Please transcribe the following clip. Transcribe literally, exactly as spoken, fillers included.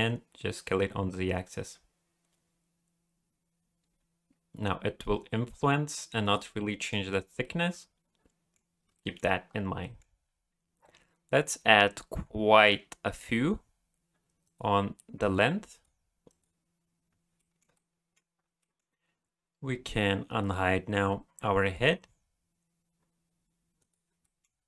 and just scale it on the Z-axis. Now it will influence and not really change the thickness. Keep that in mind. Let's add quite a few on the length. We can unhide now our head.